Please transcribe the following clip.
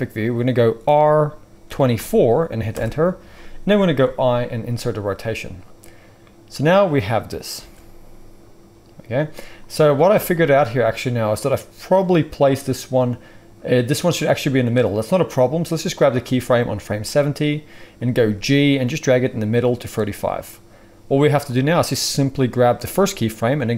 quick view, we're going to go R24 and hit enter. And then we're going to go I and insert a rotation. So now we have this. Okay, so what I figured out here actually now is that I've probably placed this one should actually be in the middle. That's not a problem. So let's just grab the keyframe on frame 70 and go G and just drag it in the middle to 35. All we have to do now is just simply grab the first keyframe and then